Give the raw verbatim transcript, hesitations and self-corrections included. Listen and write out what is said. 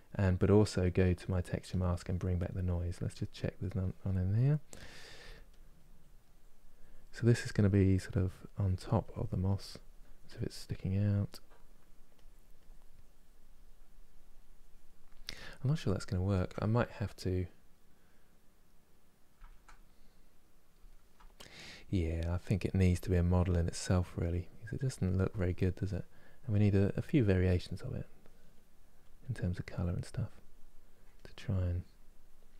and but also go to my texture mask and bring back the noise. Let's just check there's none, none in here. So this is going to be sort of on top of the moss, so it's sticking out. I'm not sure that's going to work. I might have to... Yeah, I think it needs to be a model in itself, really, because it doesn't look very good, does it? And we need a, a few variations of it in terms of colour and stuff to try and